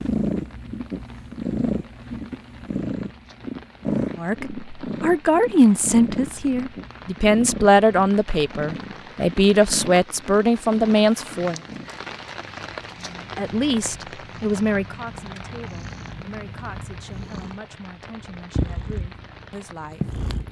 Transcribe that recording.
Mark, our guardian sent us here. The pen splattered on the paper, a bead of sweat spurting from the man's forehead. At least, it was Mary Cox on the table. Mary Cox had shown Helen much more attention than she had Ruth. His life.